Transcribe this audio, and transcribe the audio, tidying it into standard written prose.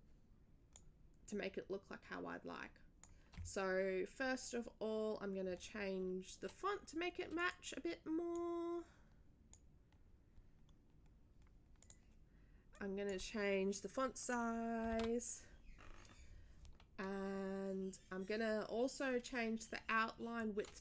to make it look like how I'd like. So first of all, I'm going to change the font to make it match a bit more. I'm going to change the font size, and I'm going to also change the outline width